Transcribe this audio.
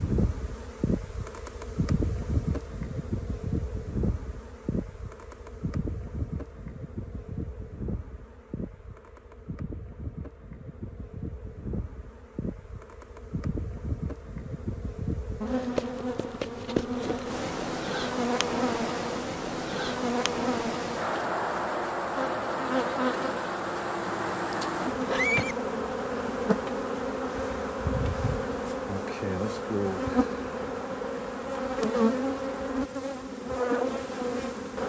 Okay, let's go.